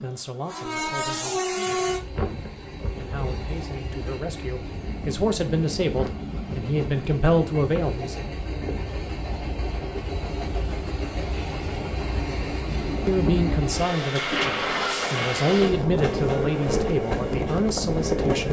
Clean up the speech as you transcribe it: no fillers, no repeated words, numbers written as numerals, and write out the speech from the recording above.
Then Sir Lancelot tells him and how he hastened to her rescue. His horse had been disabled, and he had been compelled to avail himself. They were being consigned to the kitchen, and was only admitted to the lady's table at the earnest solicitation